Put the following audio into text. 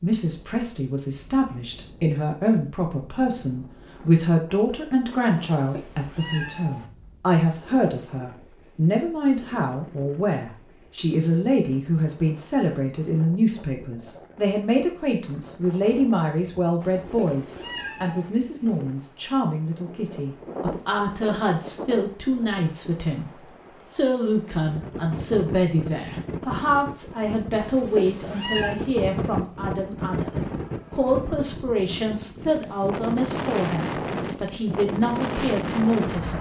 Mrs. Presty was established in her own proper person, with her daughter and grandchild at the hotel. I have heard of her, never mind how or where. She is a lady who has been celebrated in the newspapers. They had made acquaintance with Lady Myrie's well-bred boys, and with Mrs. Norman's charming little Kitty. But Arthur had still 2 knights with him, Sir Lucan and Sir Bedivere. Perhaps I had better wait until I hear from Adam. Cold perspiration stood out on his forehead, but he did not appear to notice it.